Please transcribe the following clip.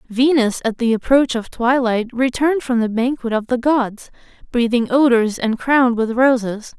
Venus, at the approach of twilight, returned from the banquet of the gods, breathing odors and crowned with roses.